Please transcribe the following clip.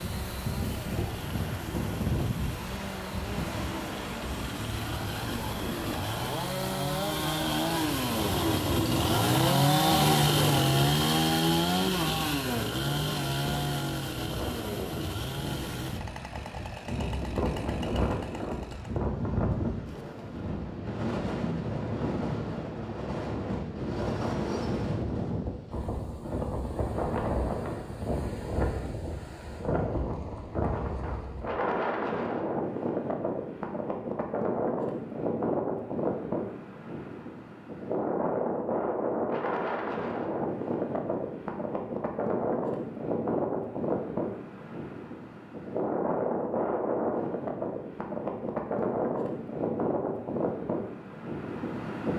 (no speech)